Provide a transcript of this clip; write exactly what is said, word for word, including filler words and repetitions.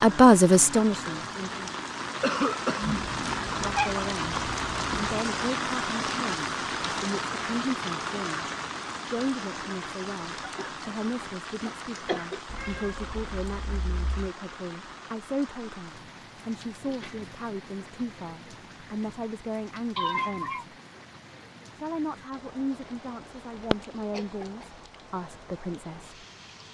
A buzz of astonishment and then a great parting change in which the contemplator joined. Joan did not come off so well, so her mistress did not speak to her until she called her in that evening to make her toilet. I so told her, and she saw she had carried things too far, and that I was growing angry and earnest. "Shall I not have what music and dances I want at my own balls?" asked the princess.